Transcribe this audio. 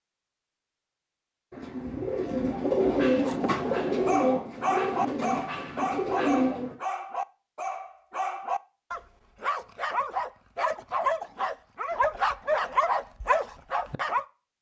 (no speech)